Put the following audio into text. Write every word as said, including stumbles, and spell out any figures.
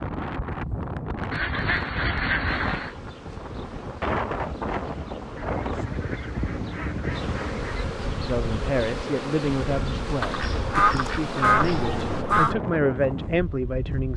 Southern Paris, yet living without display, increasing illegally, and took my revenge amply by turning